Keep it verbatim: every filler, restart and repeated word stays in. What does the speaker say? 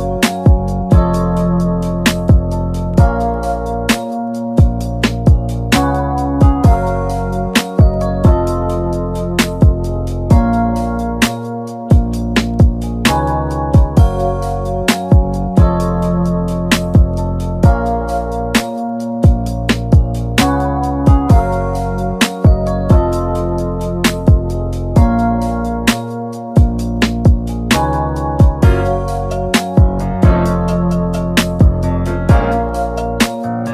(no speech)